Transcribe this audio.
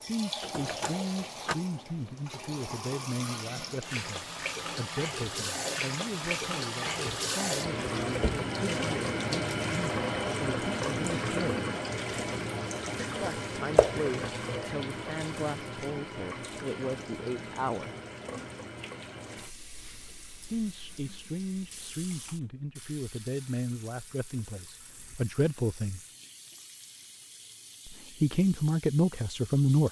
Please do interfere with a dead man's last resting place. A dead person. I may as well tell you that there is some way time to wait until the sandglass told her it was the 8th hour. Seems a strange thing to interfere with a dead man's last resting place. A dreadful thing. He came to Market Milcaster from the north.